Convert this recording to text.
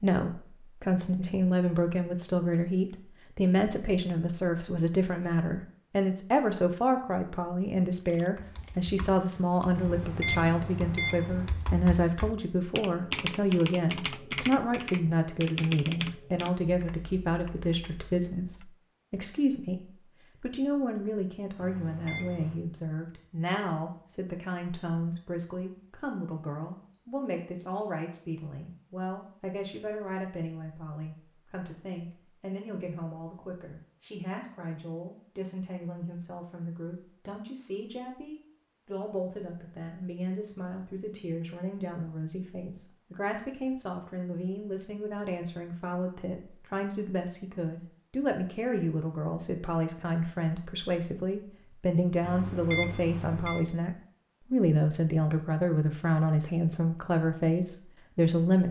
No, Konstantin Levin broke in with still greater heat. The emancipation of the serfs was a different matter. And it's ever so far, cried Polly in despair, as she saw the small underlip of the child begin to quiver. And as I've told you before, I'll tell you again, it's not right for you not to go to the meetings, and altogether to keep out of the district business. Excuse me, but you know one really can't argue in that way, he observed. Now, said the kind tones briskly, come, little girl, we'll make this all right speedily. Well, I guess you better ride up anyway, Polly. Come to think, and then you'll get home all the quicker. She has, cried Joel, disentangling himself from the group. Don't you see, Jappy? Joel bolted up at that and began to smile through the tears running down the rosy face. The grass became softer, and Levine, listening without answering, followed Tit, trying to do the best he could. Do let me carry you, little girl, said Polly's kind friend persuasively, bending down to the little face on Polly's neck. Really, though, said the elder brother with a frown on his handsome, clever face, there's a limit